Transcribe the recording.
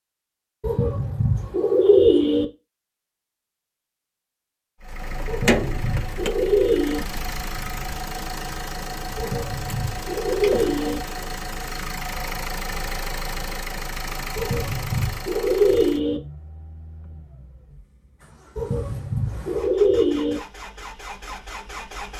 (no speech)